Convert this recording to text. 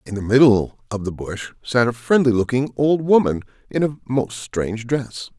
In the middle of the bush sat a friendly-looking old woman in a most strange dress.